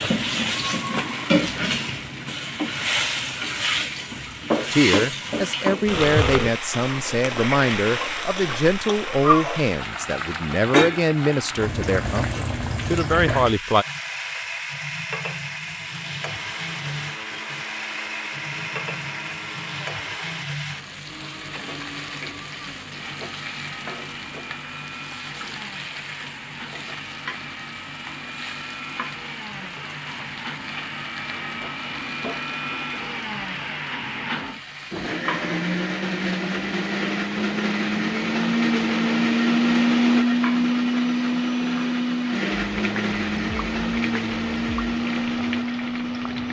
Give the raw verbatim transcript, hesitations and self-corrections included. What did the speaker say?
Here, as everywhere they met some sad reminder of the gentle old hands that would never again minister to their comfort. Did a very highly flat.